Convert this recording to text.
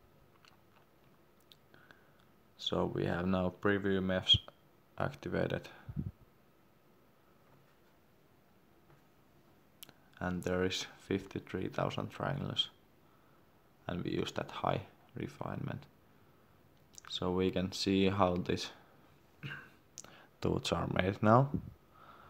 So we have now preview maps activated. And there is 53,000 triangles. And we use that high refinement. So we can see how these dots are made now.